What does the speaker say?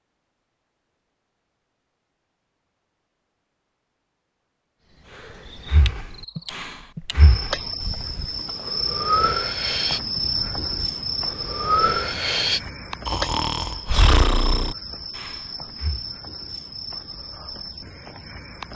(no speech)